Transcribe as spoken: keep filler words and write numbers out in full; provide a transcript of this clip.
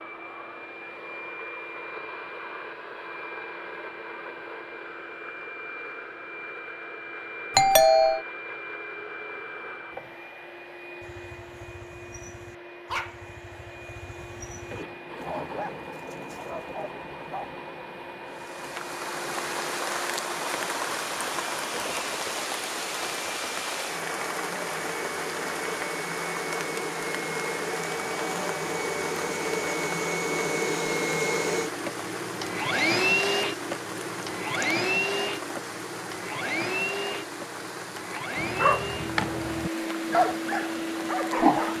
Oh.